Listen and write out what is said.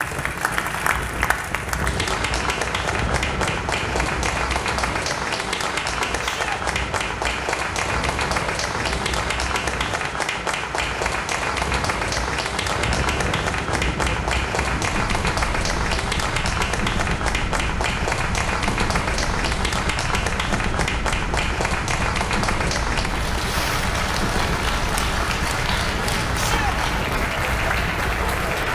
(no speech)